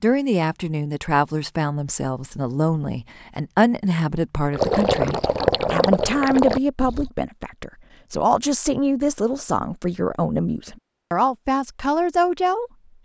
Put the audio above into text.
During the afternoon, the travelers found themselves in a lonely and uninhabited part of the country. Haven't time to be a public benefactor, so I'll just sing you this little song for your own amusement. Are all fast colors, Ojo?